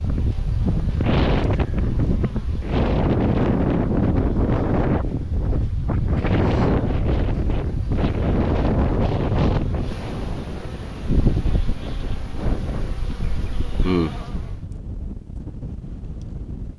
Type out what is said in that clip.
(no speech)